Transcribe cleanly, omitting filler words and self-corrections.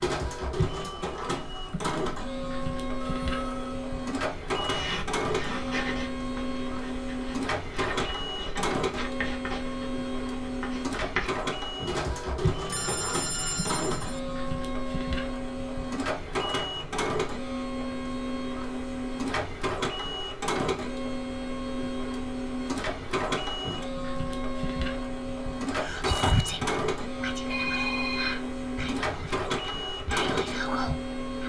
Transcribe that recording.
(no speech)